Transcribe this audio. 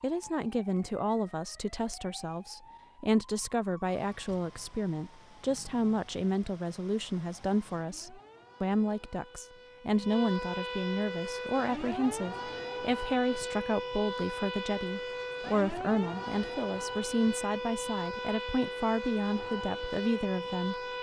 It is not given to all of us to test ourselves and discover by actual experiment just how much a mental resolution has done for us. Swam like ducks, and no one thought of being nervous or apprehensive if Harry struck out boldly for the jetty, or if Irma and Phyllis were seen side by side at a point far beyond the depth of either of them.